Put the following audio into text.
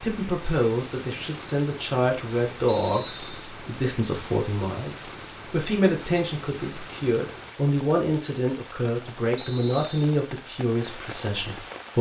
People proposed that they should send the child to Red Dog, a distance of 40 miles, where female attention could be procured. Only one incident occurred to break the monotony of the curious procession.